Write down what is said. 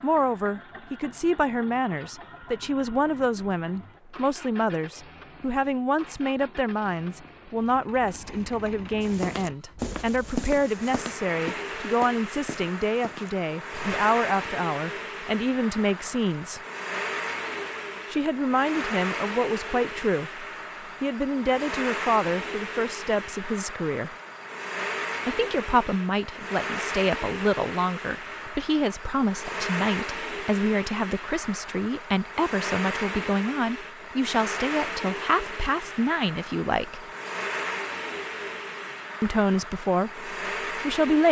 Moreover, he could see by her manners that she was one of those women, mostly mothers, who having once made up their minds will not rest until they have gained their end, and are prepared if necessary to go on insisting day after day and hour after hour, and even to make scenes. She had reminded him of what was quite true. He had been indebted to her father for the first steps of his career. I think your papa might have let me stay up a little longer, but he has promised that tonight, as we are to have the Christmas tree and ever so much will be going on, you shall stay up till 9:30 if you like. Tone as before. We shall be late.